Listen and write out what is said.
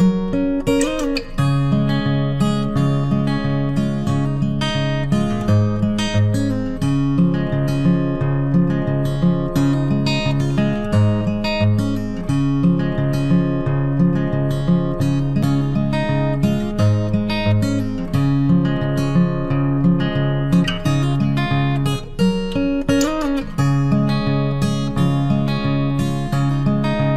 (no speech)